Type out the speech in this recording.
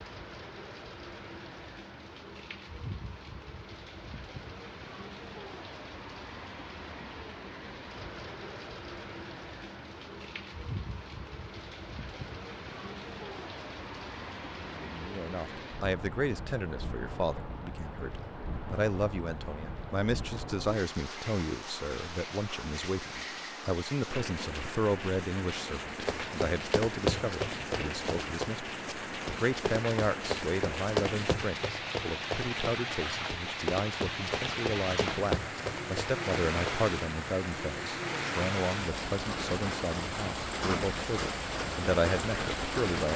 I have the greatest tenderness for your father, began hurriedly. But I love you, Antonia. My mistress desires me to tell you, sir, that luncheon is waiting. I was in the presence of a thoroughbred English servant, and I had failed to discover it when he spoke of his mistress. Great family arts swayed on high leathern springs, full of pretty powdered faces in which the eyes looked intensely alive and black. My stepmother and I parted on the garden fence, ran along the pleasant southern side of the house. We were both children, and that I had met her purely by